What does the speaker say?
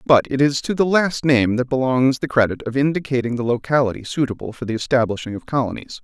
but it is to the last name that belongs the credit of indicating the locality suitable for the establishing of colonies.